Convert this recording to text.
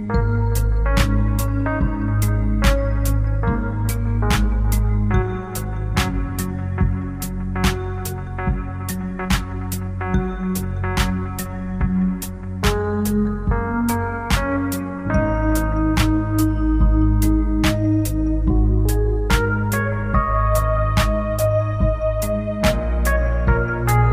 (no speech)